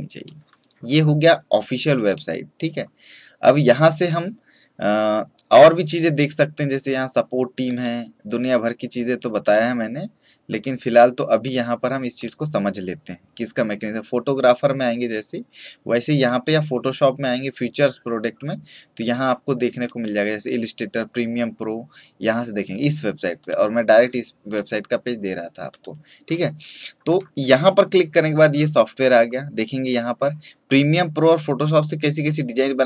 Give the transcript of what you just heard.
चाहिए। ये हो गया ऑफिशियल वेबसाइट, ठीक है। अब यहाँ से हम और भी चीज़ें देख सकते हैं, जैसे यहाँ सपोर्ट टीम है, दुनिया भर की चीज़ें तो बताया है मैंने, लेकिन फिलहाल तो अभी यहाँ पर हम इस चीज़ को समझ लेते हैं कि इसका मैकेनिज्म। फोटोग्राफर में आएंगे जैसे, वैसे यहाँ पे या फोटोशॉप में आएंगे फीचर्स प्रोडक्ट में, तो यहाँ आपको देखने को मिल जाएगा जैसे इलस्ट्रेटर प्रीमियम प्रो, यहाँ से देखेंगे इस वेबसाइट पे, और मैं डायरेक्ट इस वेबसाइट का पेज दे रहा था आपको, ठीक है। तो यहाँ पर क्लिक करने के बाद ये सॉफ्टवेयर आ गया, देखेंगे यहाँ पर प्रीमियम प्रो और फोटोशॉप से कैसी कैसी डिजाइन